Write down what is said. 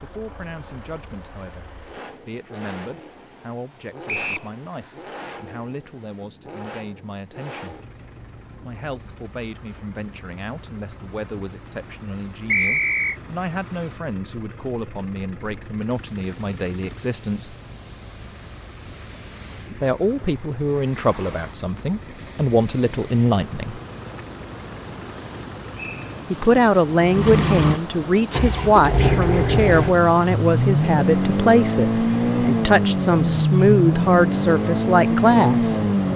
Before pronouncing judgment, however, be it remembered how objectless was my life, and how little there was to engage my attention. My health forbade me from venturing out unless the weather was exceptionally genial, and I had no friends who would call upon me and break the monotony of my daily existence. They are all people who are in trouble about something and want a little enlightening. He put out a languid hand to reach his watch from the chair whereon it was his habit to place it, and touched some smooth, hard surface like glass.